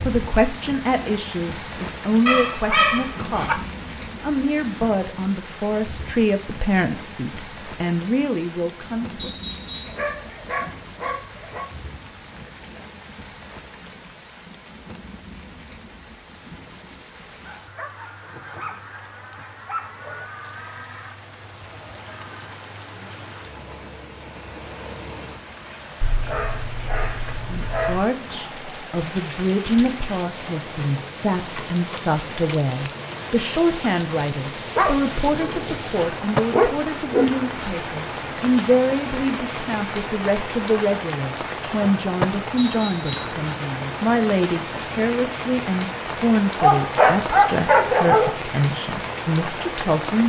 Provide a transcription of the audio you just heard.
For the question at issue is only a question of cost, a mere bud on the forest tree of the parent suit, and really will come to it. The arch of the bridge in the park has been sapped and sopped away. The shorthand writers, the reporters of the court, and the reporters of the newspaper invariably decamp with the rest of the regulars when Jarndyce and Jarndyce come down. My lady carelessly and scornfully abstracts her attention. Mr. Tulkinghorn